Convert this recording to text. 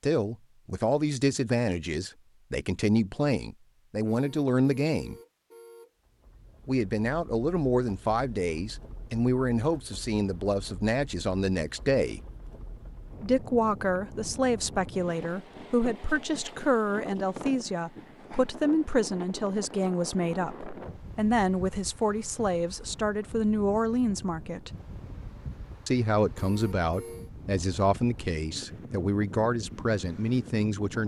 Still, with all these disadvantages, they continued playing. They wanted to learn the game. We had been out a little more than 5 days, and we were in hopes of seeing the Bluffs of Natchez on the next day. Dick Walker, the slave speculator, who had purchased Kerr and Althea, put them in prison until his gang was made up, and then, with his 40 slaves, started for the New Orleans market. See how it comes about, as is often the case, that we regard as present many things which are